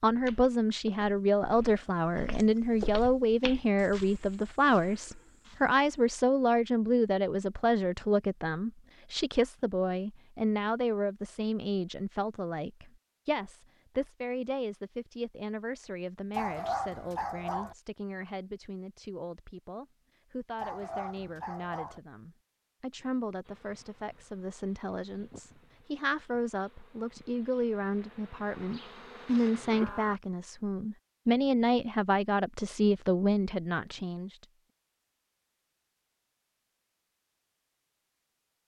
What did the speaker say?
On her bosom she had a real elderflower, and in her yellow waving hair a wreath of the flowers. Her eyes were so large and blue that it was a pleasure to look at them. She kissed the boy, and now they were of the same age and felt alike. "Yes, this very day is the 50th anniversary of the marriage," said old Granny, sticking her head between the two old people, who thought it was their neighbor who nodded to them. I trembled at the first effects of this intelligence. He half rose up, looked eagerly around the apartment, and then sank back in a swoon. Many a night have I got up to see if the wind had not changed.